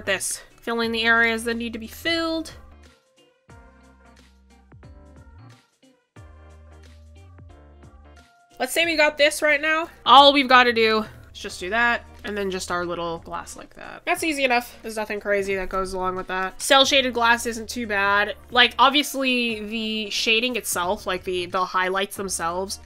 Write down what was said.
this. Filling the areas that need to be filled. Let's say we got this right now. All we've got to do is just do that. And then just our little glass like that. That's easy enough. There's nothing crazy that goes along with that. Cell shaded glass isn't too bad. Like, obviously the shading itself, like the highlights themselves,